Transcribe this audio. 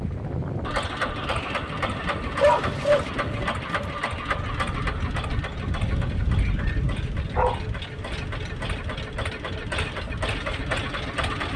(no speech)